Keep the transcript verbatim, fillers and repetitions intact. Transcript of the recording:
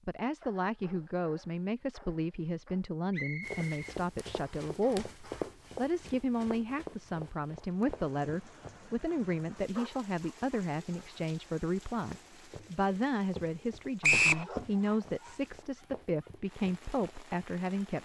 But as the lackey who goes may make us believe he has been to London, and may stop at Châtellerault, let us give him only half the sum promised him with the letter, with an agreement that he shall have the other half in exchange for the reply. Bazin has read history, gentlemen. He knows that Sixtus the Fifth became Pope after having kept